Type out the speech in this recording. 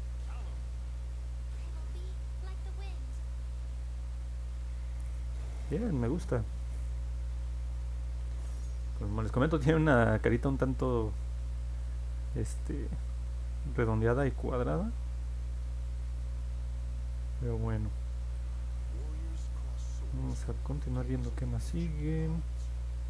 Bien, me gusta. Como les comento, tiene una carita un tanto redondeada y cuadrada, pero bueno, vamos a continuar viendo qué más sigue.